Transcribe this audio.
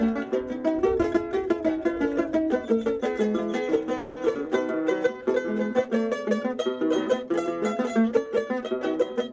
(no speech)